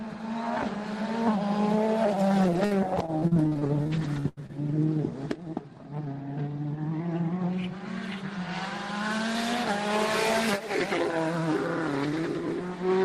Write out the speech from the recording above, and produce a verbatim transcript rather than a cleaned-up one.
(no speech)